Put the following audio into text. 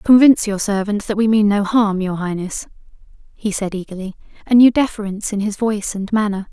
"Convince your servant that we mean no harm, your Highness," he said eagerly, a new deference in his voice and manner.